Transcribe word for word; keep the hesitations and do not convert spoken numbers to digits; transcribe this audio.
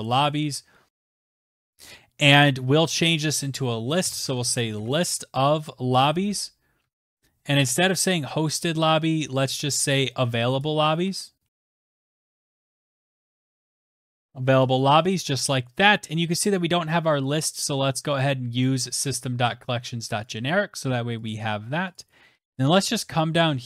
lobbies. And we'll change this into a list. So we'll say list of lobbies. And instead of saying hosted lobby, let's just say available lobbies. Available lobbies, just like that. And you can see that we don't have our list. So let's go ahead and use system.collections.generic. So that way we have that. And let's just come down